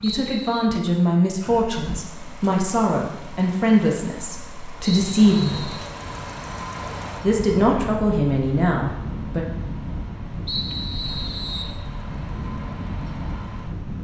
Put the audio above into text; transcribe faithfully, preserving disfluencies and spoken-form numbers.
You took advantage of my misfortunes, my sorrow and friendlessness, to deceive me. This did not trouble him any now, but